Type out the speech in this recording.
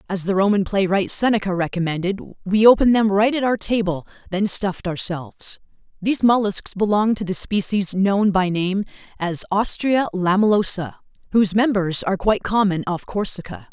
As the Roman playwright Seneca recommended, we opened them right at our table, then stuffed ourselves. These mollusks belong to the species known by name as Ostrea lamellosa, whose members are quite common off Corsica.